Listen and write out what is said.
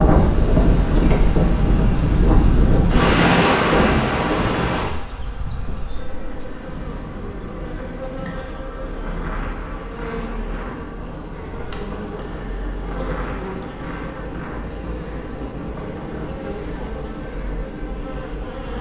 (no speech)